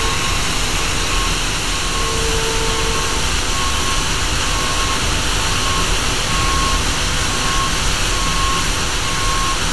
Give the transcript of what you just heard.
(no speech)